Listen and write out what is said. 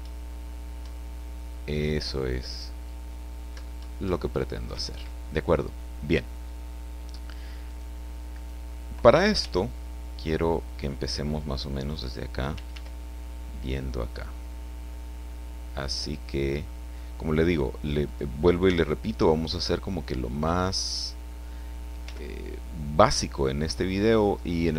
Eso es lo que pretendo hacer. ¿De acuerdo? Bien. Para esto quiero que empecemos más o menos desde acá, viendo acá. Así que, como le digo, vuelvo y le repito, vamos a hacer como que lo más básico en este video, y en